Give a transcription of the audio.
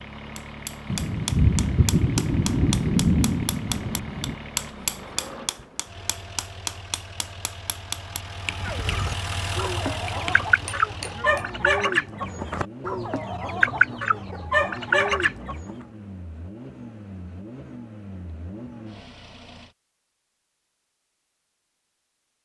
(no speech)